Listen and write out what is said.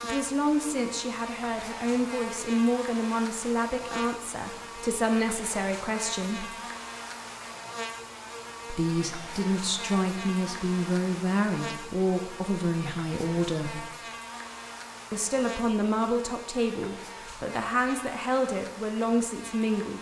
It was long since she had heard her own voice in more than a monosyllabic answer to some necessary question. These didn't strike me as being very varied or of a very high order. It was still upon the marble-topped table, but the hands that held it were long since mingled